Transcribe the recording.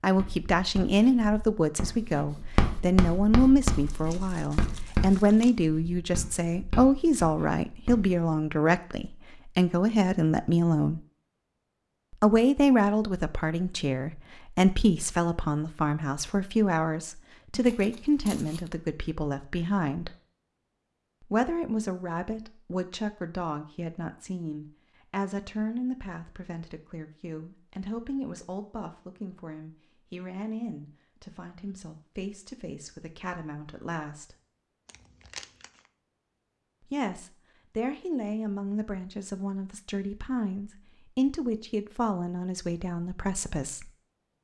I will keep dashing in and out of the woods as we go. Then no one will miss me for a while. And when they do, you just say, "Oh, he's all right. He'll be along directly," and go ahead and let me alone. Away they rattled with a parting cheer, and peace fell upon the farmhouse for a few hours, to the great contentment of the good people left behind. Whether it was a rabbit, woodchuck, or dog he had not seen, as a turn in the path prevented a clear view, and hoping it was old Buff looking for him, he ran in to find himself face to face with a catamount at last. Yes, there he lay among the branches of one of the sturdy pines, into which he had fallen on his way down the precipice.